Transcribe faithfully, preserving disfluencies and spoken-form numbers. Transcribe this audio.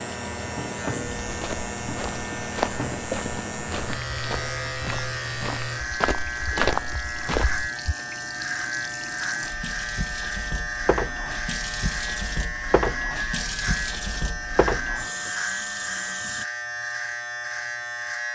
(no speech)